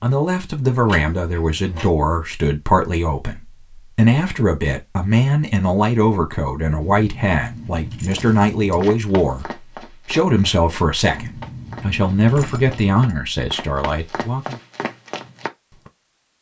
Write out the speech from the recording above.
On the left of the veranda there was a door stood partly open, and after a bit a man in a light overcoat and a white hat, like Mr. Knightley always wore, showed himself for a second. "I shall never forget the honor," says Starlight, walking